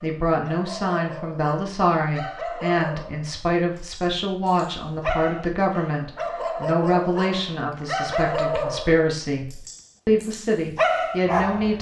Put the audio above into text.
They brought no sign from Baldassare, and, in spite of the special watch on the part of the government, no revelation of the suspected conspiracy. Leave the city, he had no need